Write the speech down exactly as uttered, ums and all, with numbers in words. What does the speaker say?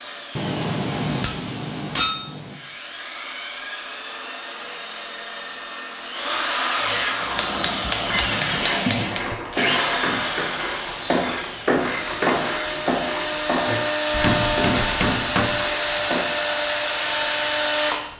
(no speech)